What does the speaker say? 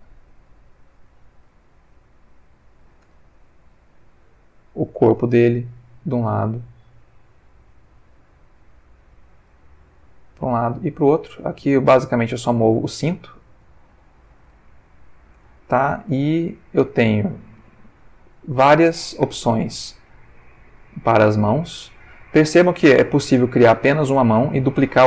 o corpo dele de um lado, para um lado e para o outro. Aqui basicamente eu só movo o cinto, tá? E eu tenho várias opções para as mãos. Percebam que é possível criar apenas uma mão e duplicar